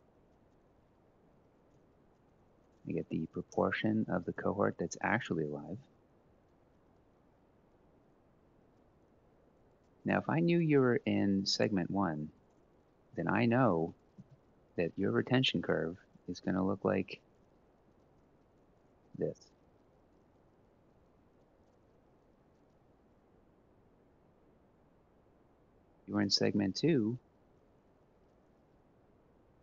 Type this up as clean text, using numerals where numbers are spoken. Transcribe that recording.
We get the proportion of the cohort that's actually alive. Now, if I knew you were in segment 1, then I know that your retention curve is going to look like this. If you were in segment 2,